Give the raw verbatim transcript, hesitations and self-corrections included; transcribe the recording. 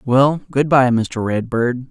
Well, goodbye, Mister Redbird.